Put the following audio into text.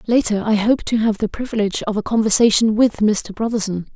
Later, I hope to have the privilege of a conversation with Mr. Brotherson.